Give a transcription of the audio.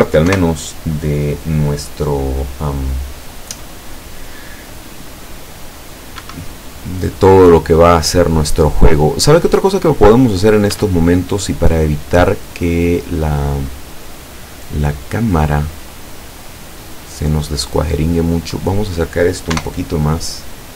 que al menos de nuestro de todo lo que va a ser nuestro juego. ¿Sabe qué otra cosa que podemos hacer en estos momentos? Y para evitar que la cámara se nos descuajeringue mucho, vamos a acercar esto un poquito más